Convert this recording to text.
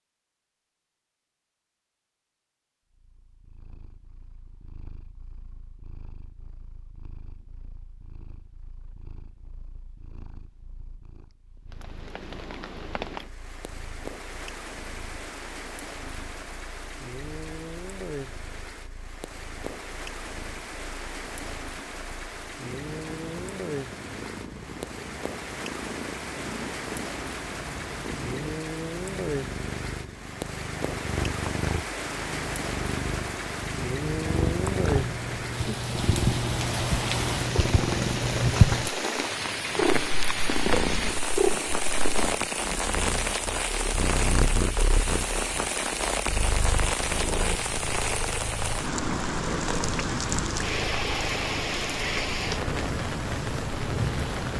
(no speech)